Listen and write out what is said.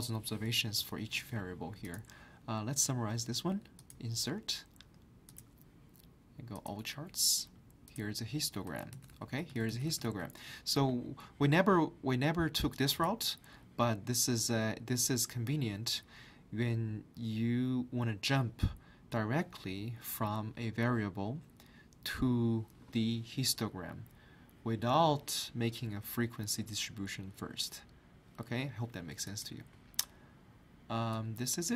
observations for each variable here. Let's summarize this one. Insert and go all charts. Here's a histogram. Okay, here's a histogram. So we never took this route, but this is convenient when you want to jump directly from a variable to the histogram without making a frequency distribution first. Okay, I hope that makes sense to you. This is it.